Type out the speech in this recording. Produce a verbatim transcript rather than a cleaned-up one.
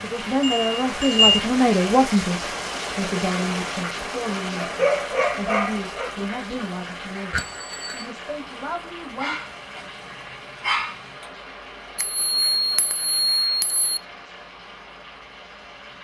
It was then that I rushed in like a tornado, wasn't it? said the darling Richard, calling me. And indeed, he had been like a tornado. And his face loudly went.